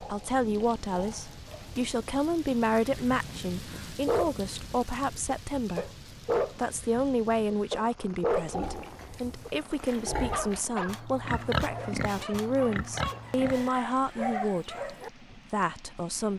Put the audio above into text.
I'll tell you what, Alice. You shall come and be married at Matching in August or perhaps September. That's the only way in which I can be present, and if we can bespeak some sun, we'll have the breakfast out in the ruins. Even my heart you would. That, or some